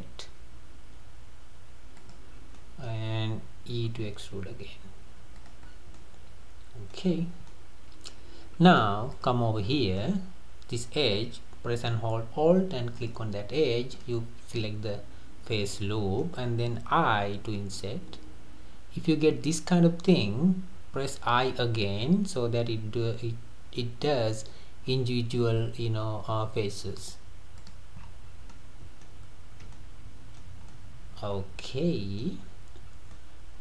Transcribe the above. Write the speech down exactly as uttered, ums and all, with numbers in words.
and E to extrude again. Okay, now come over here, this edge, press and hold Alt and click on that edge. You select the face loop and then I to insert. If you get this kind of thing, press I again so that it do, it, it does individual you know uh, faces. Okay,